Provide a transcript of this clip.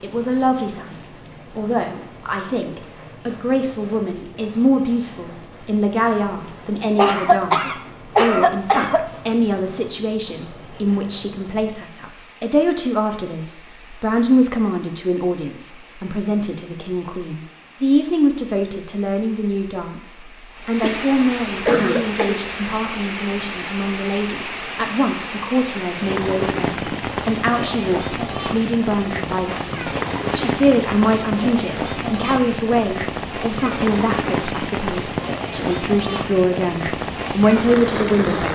It was a lovely sound, although, I think, a graceful woman is more beautiful in La Galliard than any other dance, or, in fact, any other situation in which she can place herself. A day or two after this, Brandon was commanded to an audience and presented to the King and Queen. The evening was devoted to learning the new dance, and I saw Mary busily engaged imparting information among the ladies. At once the courtiers made way for her, and out she walked, leading Brandon by the hand. She feared I might unhinge it and carry it away, or something of that sort, I suppose, took me through to the floor again, and went over to the window